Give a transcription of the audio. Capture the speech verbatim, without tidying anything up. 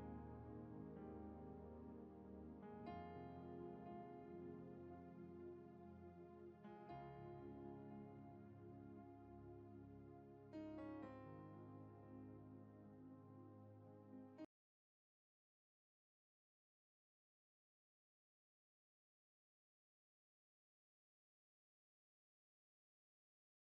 (no speech)